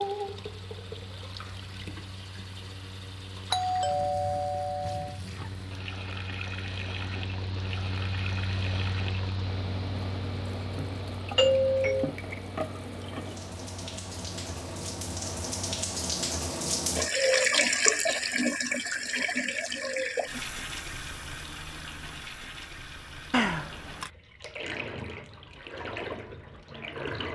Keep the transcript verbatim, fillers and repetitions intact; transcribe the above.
(no speech)